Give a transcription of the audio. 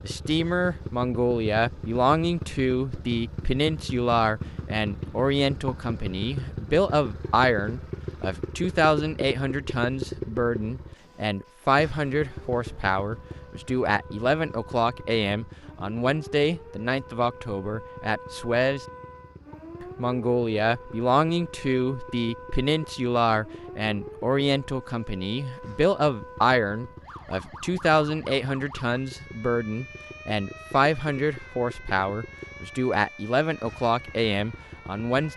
Steamer Mongolia, belonging to the Peninsular and Oriental Company, built of iron, of 2,800 tons burden and 500 horsepower, was due at 11 o'clock a.m. on Wednesday, the 9th of October, at Suez, Mongolia, belonging to the Peninsular and Oriental Company, built of iron, of 2,800 tons burden and 500 horsepower, was due at 11 o'clock a.m. on Wednesday.